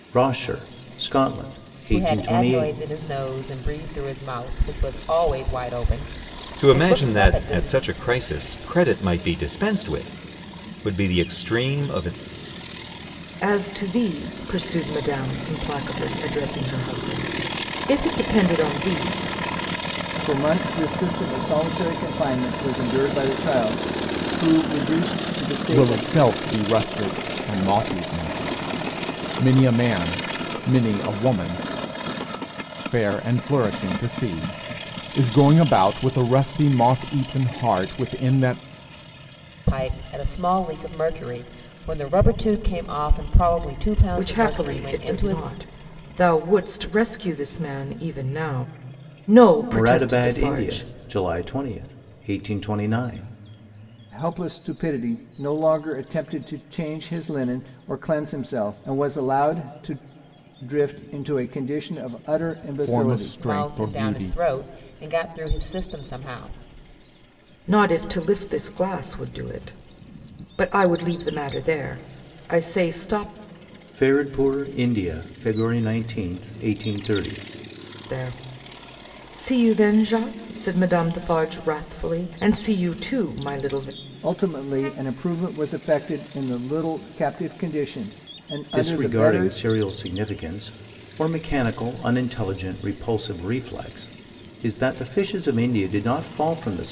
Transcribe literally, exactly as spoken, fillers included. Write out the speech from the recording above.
Rossshire, Scotland, eighteen twenty-eight. He had adenoids in his nose and breathed through his mouth, which was always wide open. To imagine that, at, at such a crisis, credit might be dispensed with, would be the extreme of it. As to thee, pursued Madame, implacably addressing her husband, if it depended on thee... For months this system of solitary confinement was endured by the child, who, reduced to the state will itself be rustic and moth-eaten. Many a man, many a woman, fair and flourishing to see, is going about with a rusty, moth-eaten heart within that pipe and a small leak of mercury, when the rubber tube came off and probably two pounds Which of mercury happily went it into does his... not. Thou wouldst rescue this man even now. No, Moradabad, India, July twentieth, eighteen twenty-nine. Helpless stupidity no longer attempted to change his linen or cleanse himself, and was allowed to drift into a condition of utter imbecility. Mouth and down his throat, and got through his system somehow. Not if to lift this glass would do it. But I would leave the matter there. I say stop. Faridpur, India, February nineteenth, eighteen thirty. There. See you then, Jacques, said Madame Defarge wrathfully, and see you too, my little... Ultimately, an improvement was effected in the little captive condition, and disregarding under the better... serial significance, or mechanical, unintelligent, repulsive reflex, is that the fishes of India did not fall from the